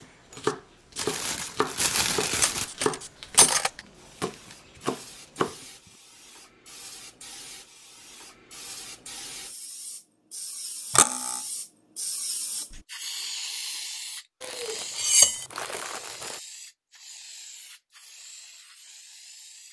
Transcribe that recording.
(no speech)